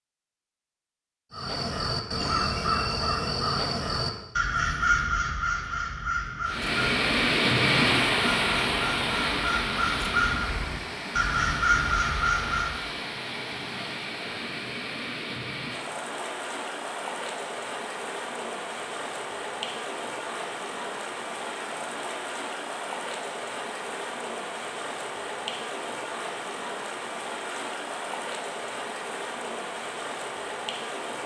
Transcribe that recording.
(no speech)